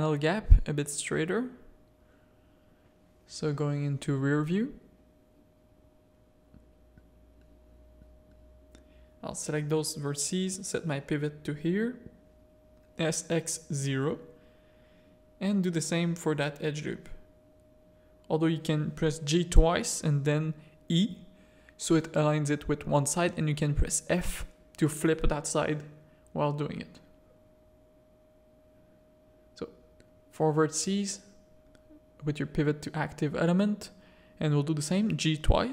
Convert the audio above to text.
gap a bit straighter. So going into rear view, I'll select those vertices, set my pivot to here, SX0, and do the same for that edge loop. Although you can press G twice and then E, so it aligns it with one side, and you can press F to flip that side while doing it. So 4 vertices with your pivot to active element, and we'll do the same, G twice.